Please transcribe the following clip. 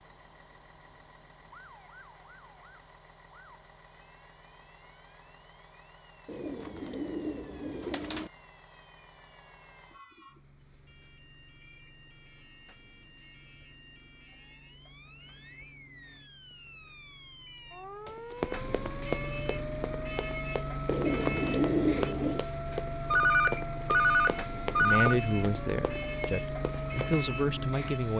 Who was there? Check. He feels averse to my giving away